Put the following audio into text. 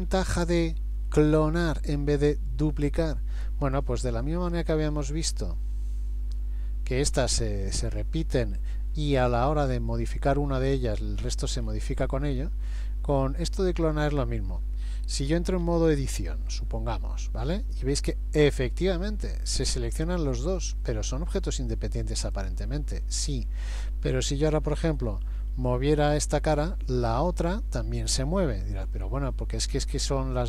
ventaja de clonar en vez de duplicar? Bueno, pues de la misma manera que habíamos visto que estas se repiten y a la hora de modificar una de ellas el resto se modifica con ello, con esto de clonar es lo mismo. Si yo entro en modo edición, supongamos, ¿vale? Y veis que efectivamente se seleccionan los dos, pero son objetos independientes aparentemente, sí. Pero si yo ahora, por ejemplo, moviera esta cara, la otra también se mueve. Dirás, pero bueno, porque es que son las